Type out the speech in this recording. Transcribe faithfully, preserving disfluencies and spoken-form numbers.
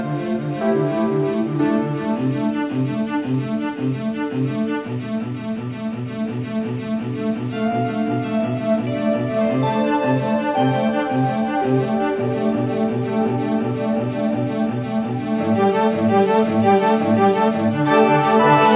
(no speech)